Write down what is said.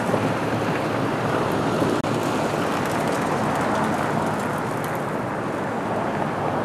(no speech)